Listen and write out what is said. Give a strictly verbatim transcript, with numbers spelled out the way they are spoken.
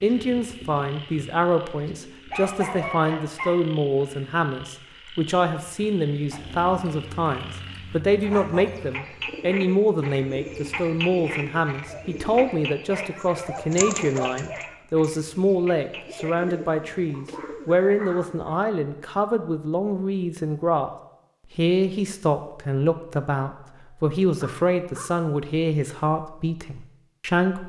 Indians find these arrow points just as they find the stone mauls and hammers, which I have seen them use thousands of times, but they do not make them any more than they make the stone mauls and hammers. He told me that just across the Canadian line there was a small lake surrounded by trees, wherein there was an island covered with long reeds and grass. Here he stopped and looked about, for he was afraid the sun would hear his heart beating. Shank